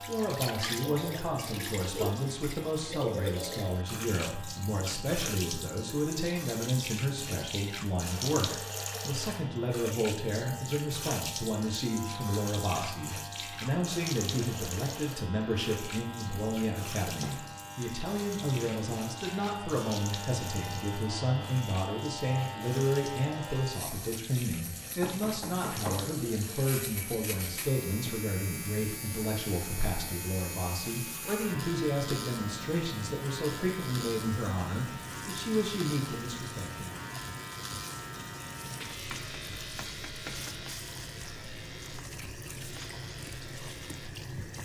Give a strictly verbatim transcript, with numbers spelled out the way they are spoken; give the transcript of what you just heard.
Laura Bassi was in constant correspondence with the most celebrated scholars of Europe, more especially with those who had attained eminence in her special line of work. The second letter of Voltaire is in response to one received from Laura Bassi, announcing that he had been elected to membership in the Bologna Academy. The Italian of the Renaissance did not for a moment hesitate to give his son and daughter the same literary and philosophical training. It must not, however, be inferred from the foregoing statements regarding the great intellectual capacity of Laura Bassi, or the enthusiastic demonstrations that were so frequently made in her honor, that she was unique in this respect.